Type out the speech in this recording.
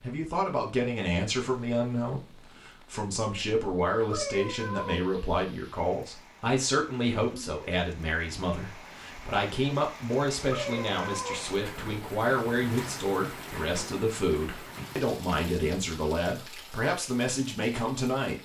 Have you thought about getting an answer from the unknown? From some ship or wireless station that may reply to your calls? I certainly hope so, added Mary's mother. But I came up more especially now, Mr. Swift, to inquire where you had stored the rest of the food. I don't mind it, answered the lad. Perhaps the message may come tonight.